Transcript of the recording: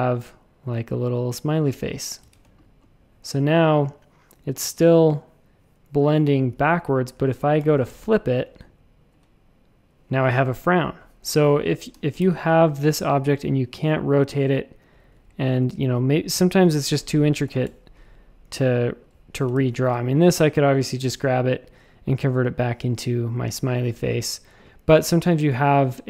have like a little smiley face. So now it's still blending backwards, but if I go to flip it, now I have a frown. So if you have this object and you can't rotate it, and maybe sometimes it's just too intricate to redraw. I mean, this I could obviously just grab it and convert it back into my smiley face. But sometimes you have